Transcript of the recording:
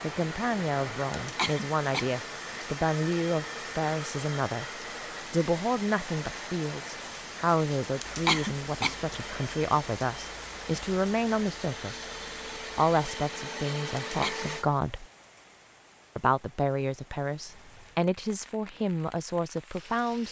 The Campagna of Rome is one idea, the banlieue of Paris is another. To behold nothing but fields, houses, or trees in what a stretch of country offers us, is to remain on the surface. All aspects of things are thoughts of God about the barriers of Paris, and it is for him a source of profound